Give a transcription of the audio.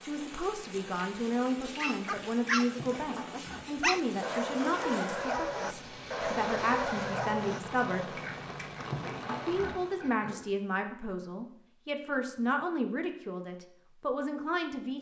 She was supposed to be gone to an early performance at one of the musical banks and told me that she should not be missed for breakfast, but that her absence would then be discovered. Being told His Majesty of my proposal, he at first not only ridiculed it, but was inclined to veto